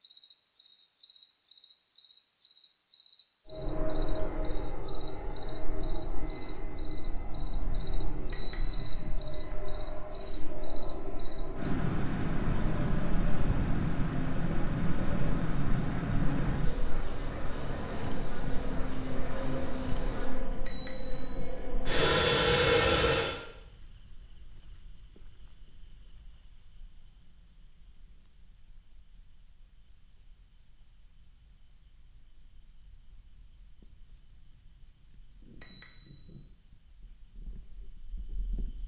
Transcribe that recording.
(no speech)